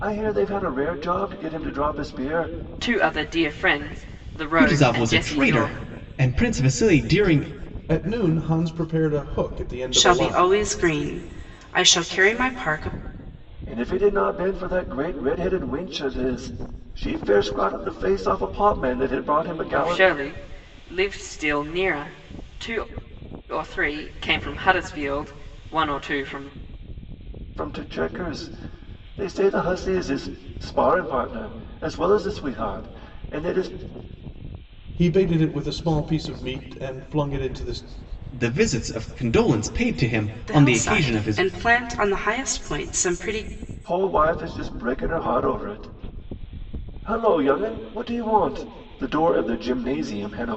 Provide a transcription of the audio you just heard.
I hear they've had a rare job to get him to drop his spear. 2 other dear friends, the rogue Kutuzov was a traitor, and Prince Vasily Deering... At noon, Hans prepared a hook at the end of the line. Shall be always green. I shall carry my park... And if it had not been for that great red-headed wench of his, she fair scratched the face off a potman that had brought him a gallon... Shirley lived still nearer. 2 or 3 came from Huddersfield, 1 or 2 from to Checkers. They say the hussy is his sparring partner, as well as his sweetheart, and that is... He baited it with a small piece of meat and flung it into this... The visits of condolence paid to him on the occasion of his... And plant on the highest point some pretty... Poor wife is just breaking her heart over it. Hello, young'un. What do you want? The door of the gymnasium had